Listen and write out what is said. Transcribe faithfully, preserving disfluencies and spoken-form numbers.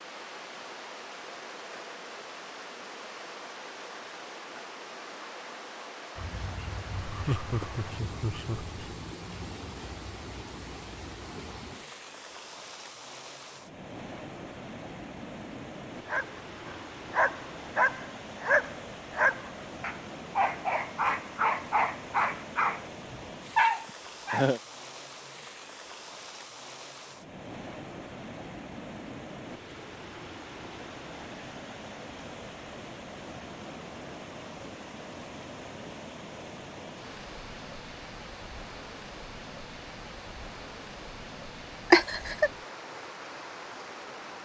(no speech)